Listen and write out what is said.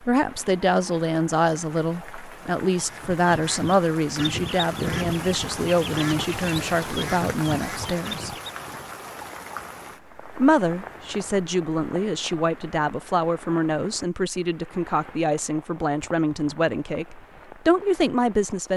Perhaps they dazzled Anne's eyes a little. At least, for that or some other reason, she dabbed her hand viciously over them as she turned sharply about and went upstairs. "Mother," she said jubilantly as she wiped a dab of flour from her nose and proceeded to concoct the icing for Blanche Remington's wedding cake, "don't you think my business